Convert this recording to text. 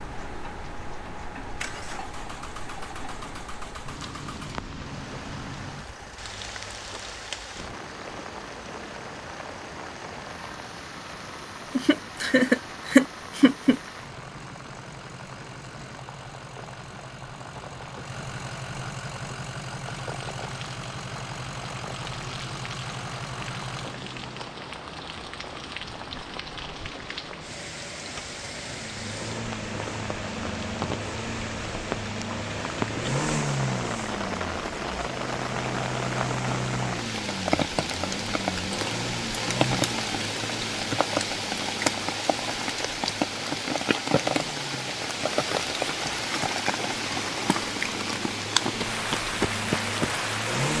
(no speech)